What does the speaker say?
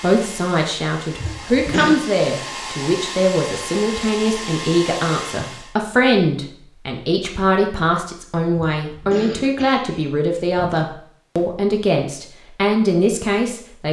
Both sides shouted, "Who comes there?" to which there was a simultaneous and eager answer, "A friend," and each party passed its own way, only too glad to be rid of the other. For and against, and in this case they